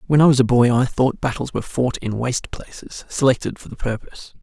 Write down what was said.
When I was a boy, I thought battles were fought in waste places, selected for the purpose.